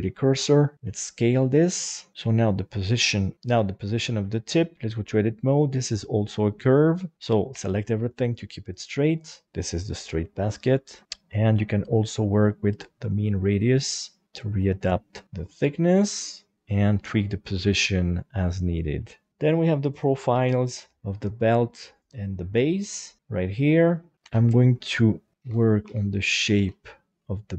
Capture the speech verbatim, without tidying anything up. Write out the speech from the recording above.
precursor. Let's scale this. So now the position, now the position of the tip. Let's go to edit mode. This is also a curve. So select everything to keep it straight. This is the straight basket. And you can also work with the mean radius to readapt the thickness and tweak the position as needed. Then we have the profiles of the belt and the base right here. I'm going to work on the shape of the